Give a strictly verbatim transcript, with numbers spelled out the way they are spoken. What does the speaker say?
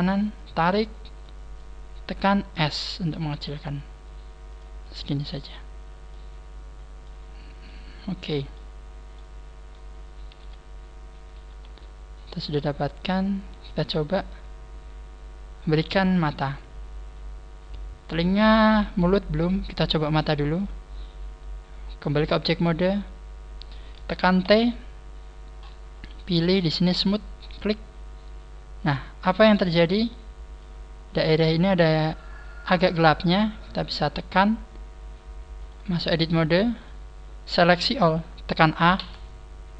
kanan, tarik, tekan S untuk mengecilkan. Segini saja. Oke. Kita sudah dapatkan. Kita coba berikan mata. Telinga, mulut belum. Kita coba mata dulu. Kembali ke objek mode. Tekan T. Pilih di sini smooth, klik. Nah, apa yang terjadi? Daerah ini ada agak gelapnya. Kita bisa tekan. Masuk edit mode. Seleksi all. Tekan A.